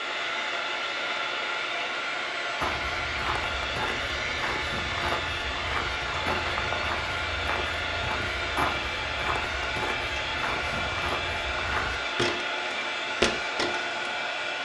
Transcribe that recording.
(no speech)